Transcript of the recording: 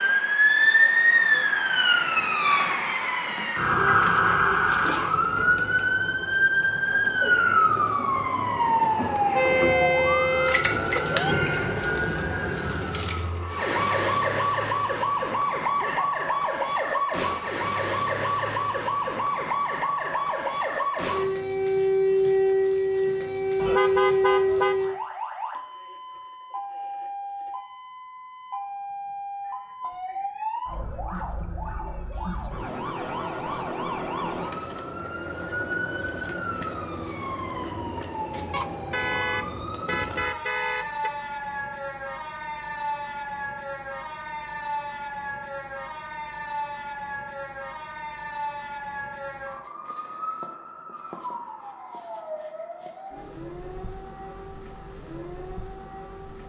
(no speech)